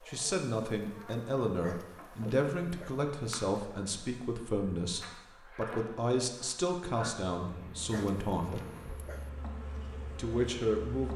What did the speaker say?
She said nothing, and Eleanor, endeavouring to collect herself and speak with firmness, but with eyes still cast down, soon went on, to which her movement